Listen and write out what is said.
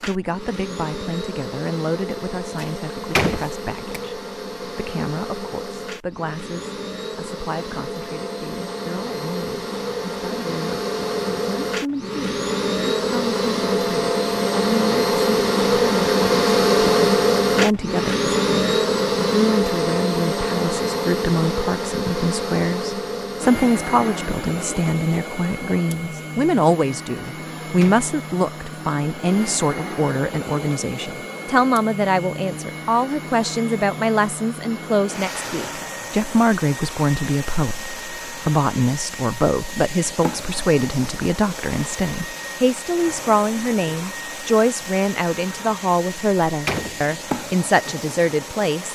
So we got the big biplane together and loaded it with our scientifically compressed baggage. The camera, of course, the glasses, a supply of concentrated feed, they're all needed. Human food. And together, we grew into rambling palaces grouped among parks and open squares, something as college buildings stand in their quiet greens. Women always do. We mustn't look to find any sort of order and organization. Tell Mama that I will answer all her questions about my lessons and clothes next week. Jeff Margrave was born to be a poet, a botanist, or both, but his folks persuaded him to be a doctor instead. Hastily scrawling her name, Joyce ran out into the hall with her letter. In such a deserted place,